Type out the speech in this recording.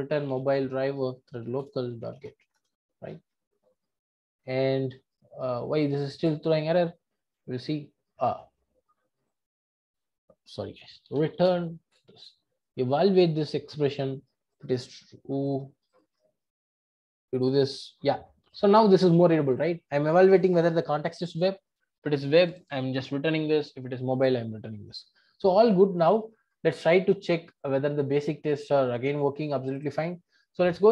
return mobile driver thread local.get, right? And why this is still throwing error? We'll see. Sorry guys, return this. Evaluate this expression. It is true. You do this. Yeah. So now this is more readable, right? I'm evaluating whether the context is web. If it is web, I'm just returning this. If it is mobile, I'm returning this. So all good now. Let's try to check whether the basic tests are again working absolutely fine. So let's go